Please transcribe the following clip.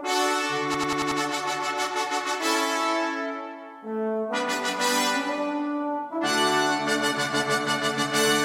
(no speech)